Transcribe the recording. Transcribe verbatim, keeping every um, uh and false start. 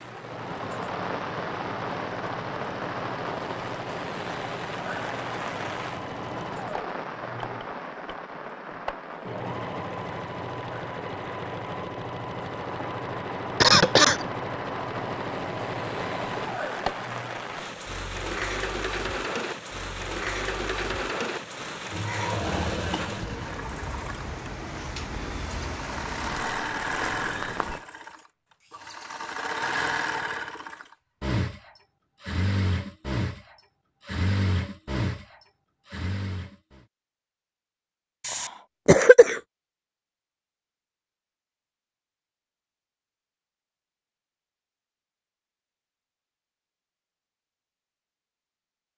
(no speech)